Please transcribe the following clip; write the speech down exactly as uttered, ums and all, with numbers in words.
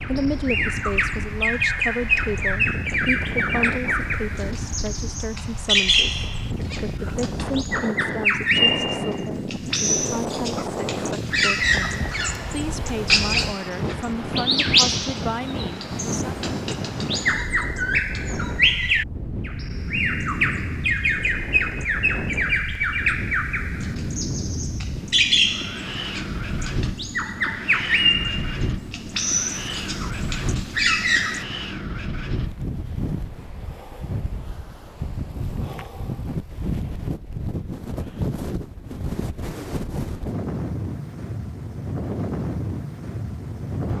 In the middle of the space was a large covered table, heaped with bundles of papers, registers and summonses, with the bits and ink stamps of chased silver, and a transparent slip of the board counter. Please pay to my order from the fund deposited by me.